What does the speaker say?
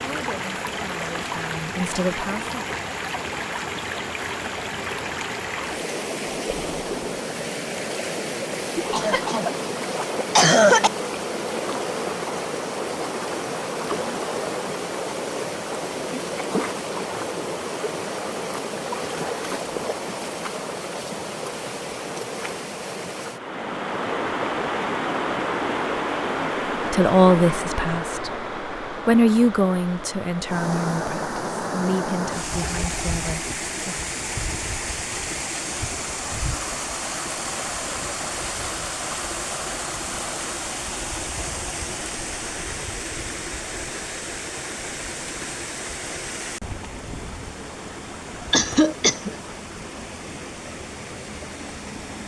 Instead of pasta. Till all this is past, when are you going to enter our normal practice and leave Hintock behind forever?